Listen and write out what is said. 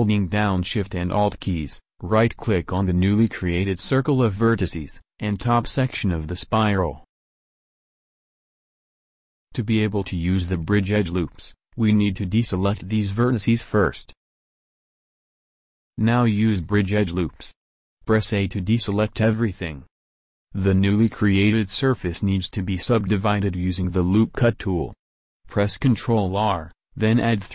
Holding down Shift and Alt keys, right-click on the newly created circle of vertices, and top section of the spiral. To be able to use the bridge edge loops, we need to deselect these vertices first. Now use bridge edge loops. Press A to deselect everything. The newly created surface needs to be subdivided using the Loop Cut tool. Press Ctrl R, then add